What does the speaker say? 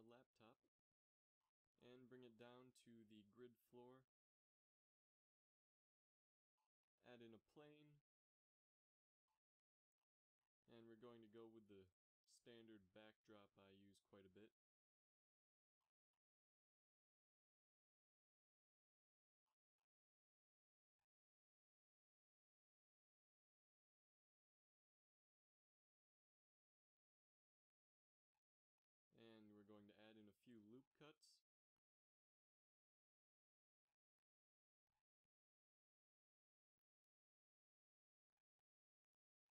laptop and bring it down to the grid floor. Add in a plane, and we're going to go with the standard backdrop I use quite a bit. And we're going to add in a few loop cuts.